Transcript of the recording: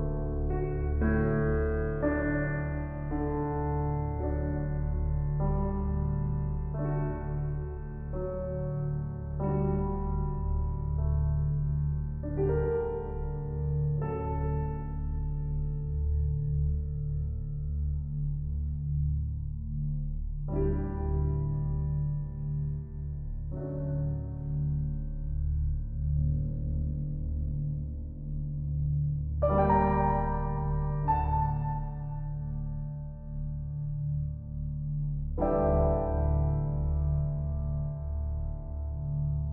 (no speech)